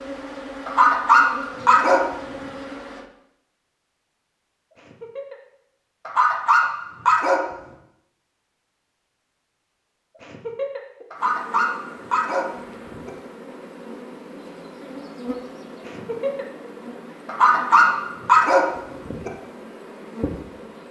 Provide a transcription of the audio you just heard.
(no speech)